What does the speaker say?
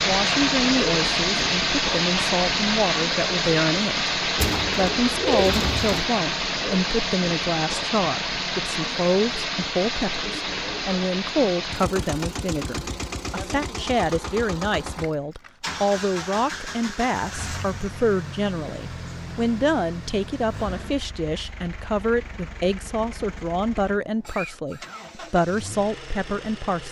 Wash and drain the oysters and cook them in salt and water that will bear an egg. Let them scald until plump and put them in a glass jar with some cloves and whole peppers, and when cold, cover them with vinegar. A fat shad is very nice boiled, although rock and bass are preferred generally. When done, take it up on a fish dish and cover it with egg sauce or drawn butter and parsley. Butter, salt, pepper, and parsley.